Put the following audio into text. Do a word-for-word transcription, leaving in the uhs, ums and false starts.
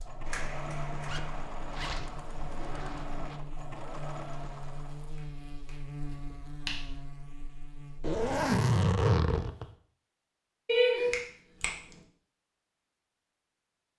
(no speech)